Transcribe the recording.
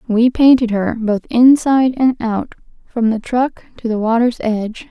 We painted her both inside and out, from the truck to the water's edge,